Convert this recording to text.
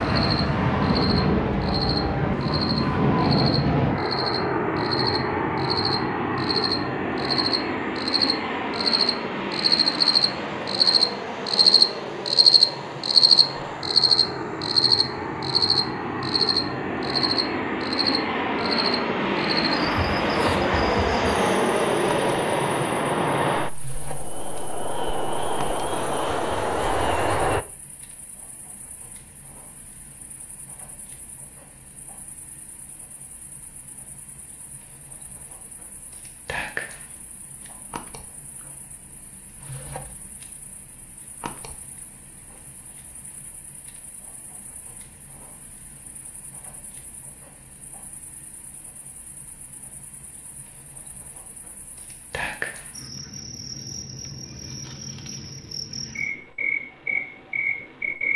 (no speech)